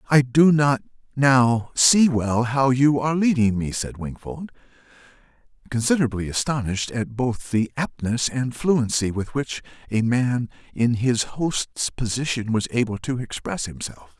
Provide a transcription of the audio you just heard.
"I do not now see well how you are leading me," said Wingfold, considerably astonished at both the aptness and fluency with which a man in his host's position was able to express himself.